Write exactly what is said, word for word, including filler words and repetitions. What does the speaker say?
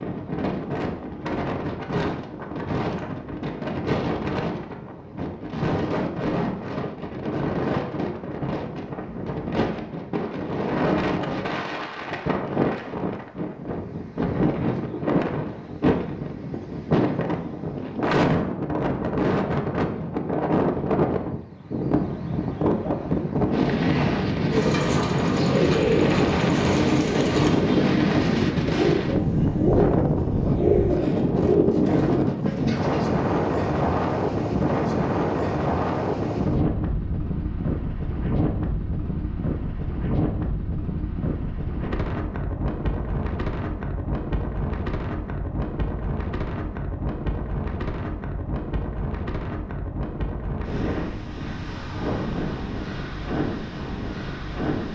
(no speech)